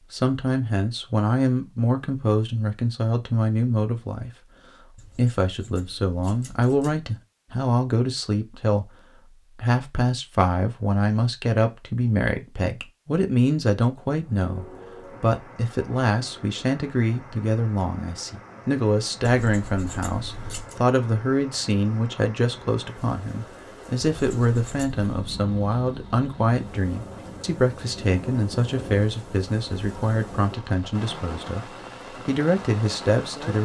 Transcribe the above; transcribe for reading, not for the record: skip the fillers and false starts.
some time hence, when I am more composed and reconciled to my new mode of life, if I should live so long, I will write how I'll go to sleep till 5:30, when I must get up to be married, Peg. What it means I don't quite know, but if it lasts, we shan't agree together long, I see. Nicholas, staggering from the house, thought of the hurried scene which had just closed upon him, as if it were the phantom of some wild, unquiet dream. See breakfast taken, and such affairs of business as required prompt attention disposed of, he directed his steps to the